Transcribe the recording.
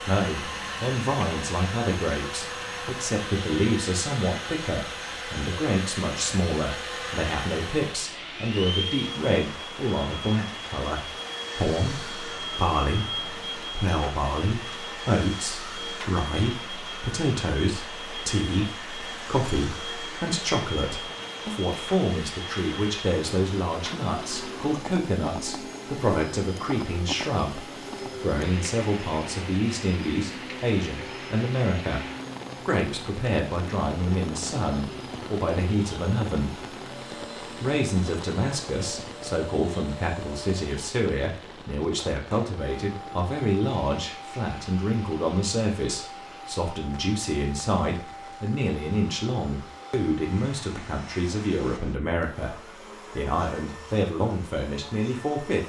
No, them vines like other grapes, except that the leaves are somewhat thicker, and the grapes much smaller. They have no pips, and are of a deep red or rather black colour. Corn, barley, pearl barley, oats, rye, potatoes, tea, coffee, and chocolate. Of what form is the tree which bears those large nuts, called coconuts, the product of a creeping shrub, growing in several parts of the East Indies, Asia, and America? Grapes prepared by drying them in the sun, or by the heat of an oven. Raisins of Damascus, so called from the capital city of Syria, near which they are cultivated, are very large, flat and wrinkled on the surface, soft and juicy inside, and nearly an inch long. Food in most of the countries of Europe and America. In Ireland, they have long furnished nearly 4/5